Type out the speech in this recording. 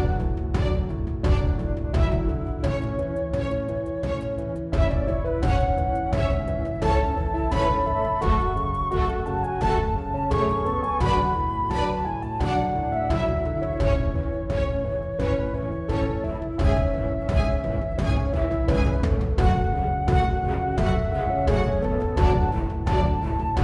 (no speech)